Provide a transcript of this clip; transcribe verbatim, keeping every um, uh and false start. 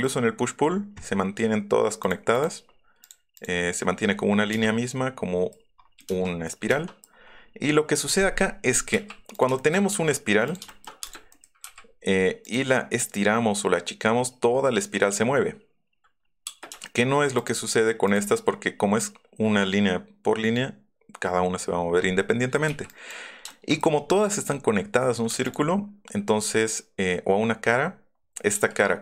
Incluso en el push-pull se mantienen todas conectadas. Eh, se mantiene como una línea misma, como una espiral. Y lo que sucede acá es que cuando tenemos una espiral eh, y la estiramos o la achicamos, toda la espiral se mueve. Que no es lo que sucede con estas, porque como es una línea por línea, cada una se va a mover independientemente. Y como todas están conectadas a un círculo, entonces, eh, o a una cara, esta cara